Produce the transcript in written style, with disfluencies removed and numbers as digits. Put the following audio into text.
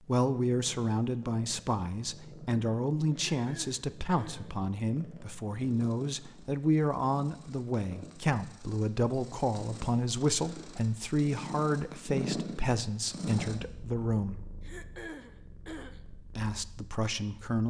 Well, we are surrounded by spies, and our only chance is to pounce upon him before he knows that we are on the way. Count blew a double call upon his whistle, and 3 hard-faced peasants entered the room. Asked the Prussian colonel.